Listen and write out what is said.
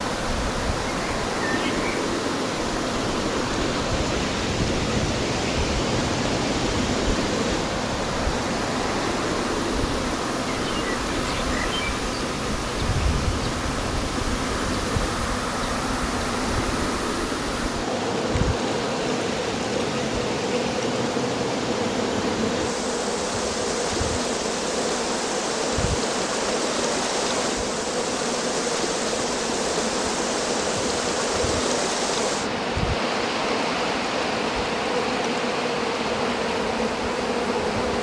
(no speech)